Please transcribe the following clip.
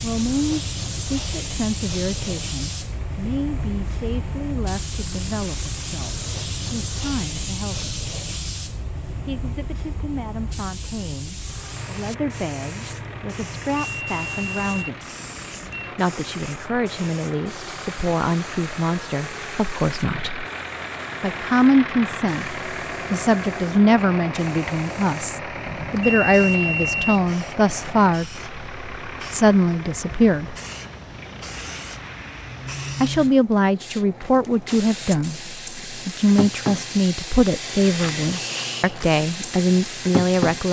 Romane's secret sense of irritation may be safely left to develop itself with time to help it. He exhibited to Madame Fontaine a leather bag with a strap fastened round it. Not that she would encourage him in the least, the poor uncouth monster. Of course not. By common consent, the subject is never mentioned between us. The bitter irony of his tone thus far suddenly disappeared. I shall be obliged to report what you have done, but you may trust me to put it favorably. Dark day, as Amelia recollected